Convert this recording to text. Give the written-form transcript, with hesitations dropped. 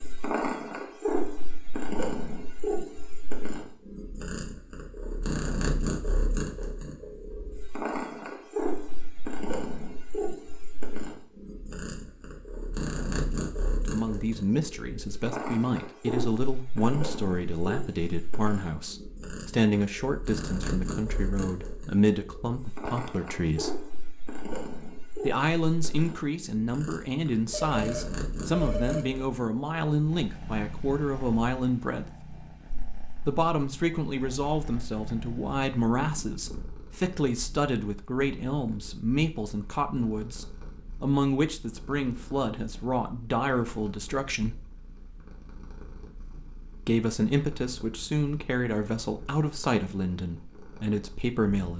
Among these mysteries, it's best we mind. It is a little one-story dilapidated farmhouse, standing a short distance from the country road, amid a clump of poplar trees. The islands increase in number and in size, some of them being over a mile in length by a quarter of a mile in breadth. The bottoms frequently resolve themselves into wide morasses, thickly studded with great elms, maples, and cottonwoods, among which the spring flood has wrought direful destruction. Gave us an impetus which soon carried our vessel out of sight of Linden and its paper mill